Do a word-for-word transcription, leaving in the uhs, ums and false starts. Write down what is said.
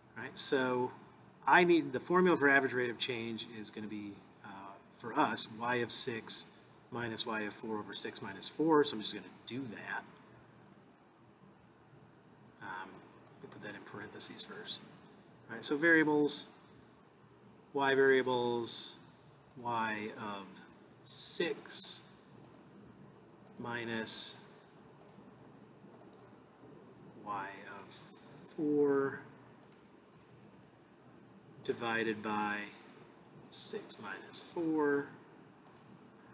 right? So I need, the formula for average rate of change is going to be, uh, for us, y of six minus y of four over six minus four, so I'm just going to do that. Um, let me put that in parentheses first. All right, so variables, y variables, y of six minus y of four divided by six minus four